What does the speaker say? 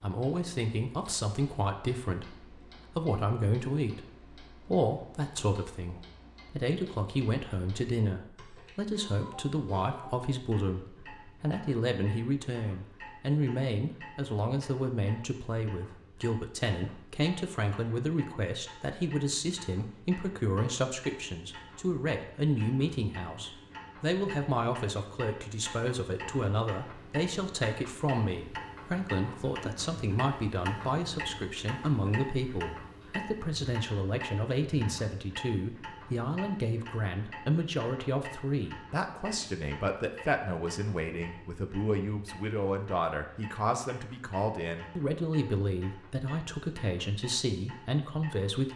I'm always thinking of something quite different, of what I'm going to eat, or that sort of thing. At 8 o'clock he went home to dinner, let us hope to the wife of his bosom, and at 11 he returned, and remained as long as there were men to play with. Gilbert Tennant came to Franklin with a request that he would assist him in procuring subscriptions to erect a new meeting house. They will have my office of clerk to dispose of it to another. They shall take it from me. Franklin thought that something might be done by a subscription among the people. At the presidential election of 1872, the island gave Grant a majority of 3. Not questioning but that Fetnah was in waiting with Abu Ayyub's widow and daughter, he caused them to be called in. I readily believe that I took occasion to see and converse with